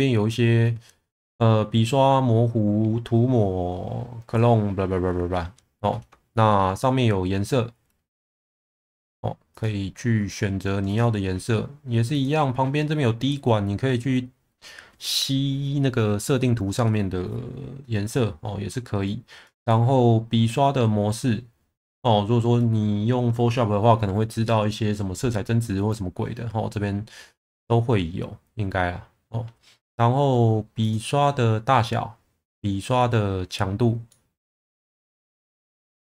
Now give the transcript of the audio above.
边有一些笔刷、模糊、涂抹、clone， 哦，那上面有颜色，哦，可以去选择你要的颜色，也是一样。旁边这边有滴管，你可以去吸那个设定图上面的颜色，哦，也是可以。然后笔刷的模式，哦，如果说你用 Photoshop 的话，可能会知道一些什么色彩增值或什么鬼的，哦，这边都会有，应该啊，哦。然后笔刷的大小、笔刷的强度，